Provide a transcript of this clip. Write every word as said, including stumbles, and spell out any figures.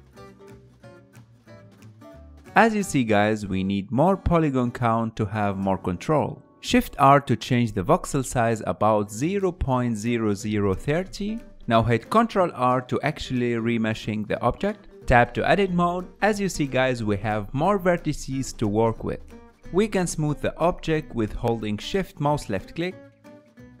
As you see guys, we need more polygon count to have more control. Shift R to change the voxel size about zero point zero zero three zero. Now hit Control R to actually remeshing the object. Tap to edit mode. As you see guys, we have more vertices to work with. We can smooth the object with holding Shift mouse left click.